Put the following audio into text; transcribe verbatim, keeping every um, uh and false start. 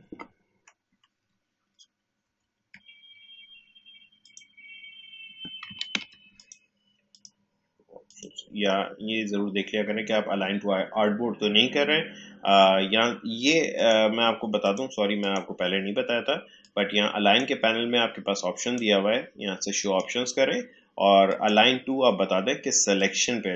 या ये ज़रूर देख लिया करें कि आप अलाइन टू आर्टबोर्ड तो नहीं कर रहे हैं। यहाँ ये आ, मैं आपको बता दूं, सॉरी मैं आपको पहले नहीं बताया था, बट यहाँ अलाइन के पैनल में आपके पास ऑप्शन दिया हुआ है, यहाँ से शो ऑप्शंस करें और अलाइन टू आप बता दें कि सिलेक्शन पे